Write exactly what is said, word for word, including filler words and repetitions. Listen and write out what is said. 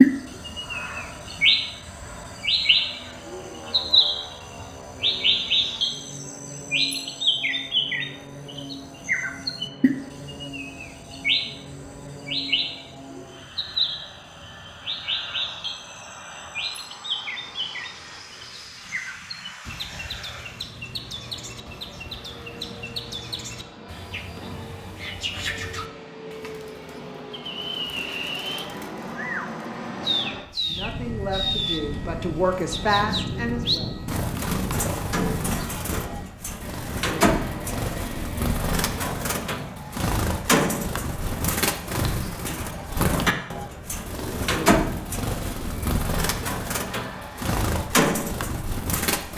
Nothing left to do but to work as fast and as well.